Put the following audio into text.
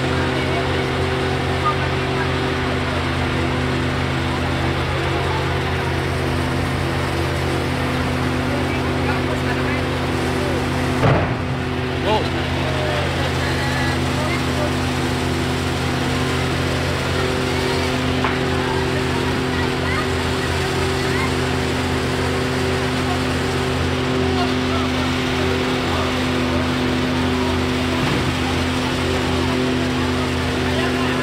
(no speech)